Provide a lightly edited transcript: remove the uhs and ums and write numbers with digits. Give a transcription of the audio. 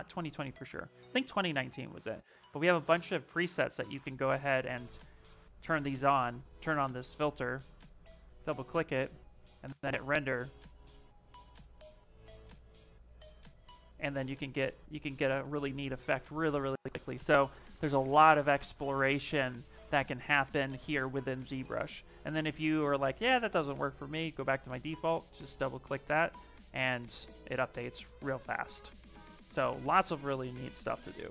2020 for sure. I think 2019 was it. But we have a bunch of presets that you can go ahead and turn these on. Turn on this filter, double click it, and then hit render. And then you can get a really neat effect really quickly. So there's a lot of exploration that can happen here within ZBrush. And then if you are like, yeah, that doesn't work for me, go back to my default, just double click that, and it updates real fast. So lots of really neat stuff to do.